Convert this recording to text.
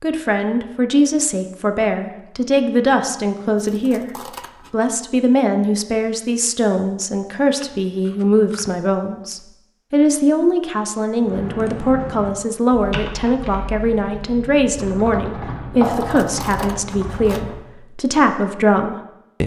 Good friend, for Jesus' sake forbear to dig the dust and close it here. Blessed be the man who spares these stones, and cursed be he who moves my bones. It is the only castle in England where the portcullis is lowered at 10 o'clock every night and raised in the morning, if the coast happens to be clear, to tap of drum.